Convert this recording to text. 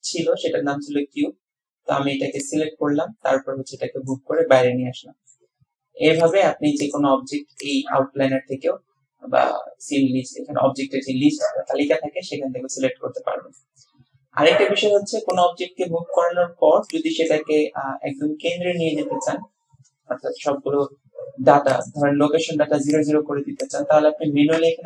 ছিল সেটার নাম ছিল কিউ। তো আমি এটাকে সিলেক্ট করলাম, তারপর হচ্ছে এটাকে মুভ করে বাইরে নিয়ে আসলাম। এইভাবে আপনি যে কোনো অবজেক্ট এই আউটলাইনার থেকেও বা সিন লিস্ট, এখানে অবজেক্টের যে লিস্ট তালিকা থাকে সেখান থেকে সিলেক্ট করতে পারবেন। আরেকটা বিষয় হচ্ছে কোন অবজেক্টকে মুভ করানোর পর যদি সেটাকে একদম কেন্দ্রে নিয়ে যেতে চান, অর্থাৎ সবগুলো ডাটা ধরেন লোকেশন ডাটা 0 0 করে দিতে চান, তাহলে আপনি ম্যানুয়ালি